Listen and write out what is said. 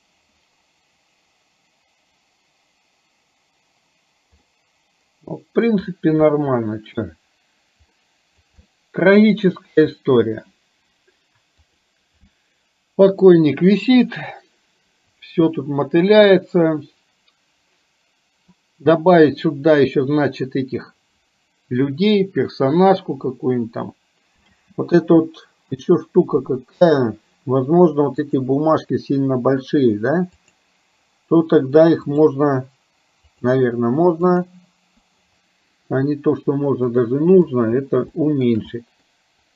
Ну, в принципе, нормально. Что? Трагическая история. Покойник висит. Все тут мотыляется. Добавить сюда еще, значит, этих людей, персонажку какую-нибудь там. Вот это вот еще штука какая. Возможно, вот эти бумажки сильно большие, да? То тогда их можно, наверное, можно, а не то, что можно, даже нужно, это уменьшить.